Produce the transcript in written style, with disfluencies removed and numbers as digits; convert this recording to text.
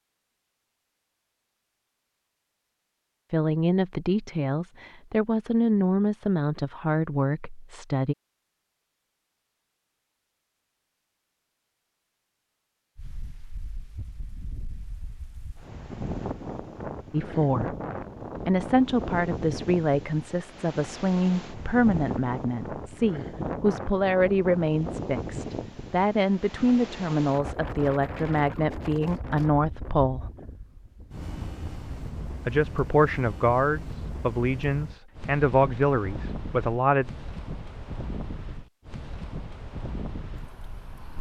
Filling in of the details, there was an enormous amount of hard work, study, An essential part of this relay consists of a swinging permanent magnet, C, whose polarity remains fixed, that end between the terminals of the electromagnet being a north pole. A just proportion of guards, of legions, and of auxiliaries was allotted